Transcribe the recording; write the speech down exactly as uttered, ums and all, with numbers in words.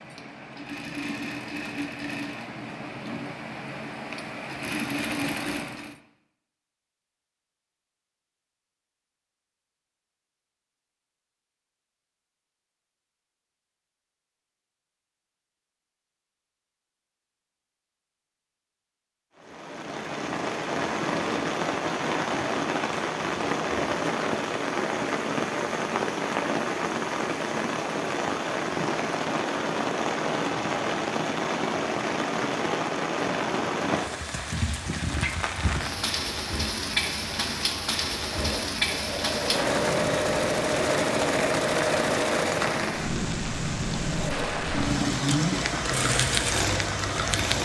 (no speech)